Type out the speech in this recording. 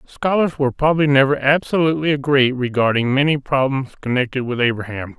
Scholars will probably never absolutely agree regarding many problems connected with Abraham.